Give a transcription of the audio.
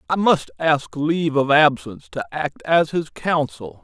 I must ask leave of absence to act as his counsel